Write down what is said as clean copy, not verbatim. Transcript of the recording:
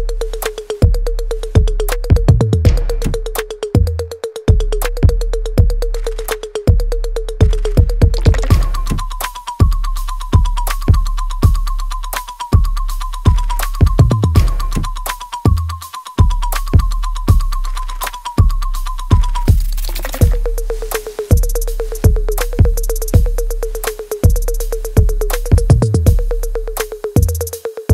(no speech)